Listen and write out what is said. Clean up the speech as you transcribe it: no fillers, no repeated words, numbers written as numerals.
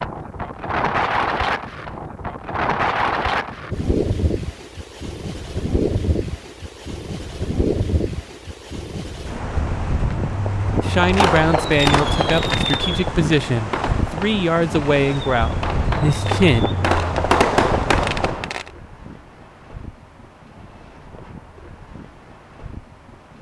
Shiny brown spaniel took up a strategic position 3 yards away and growled, his chin.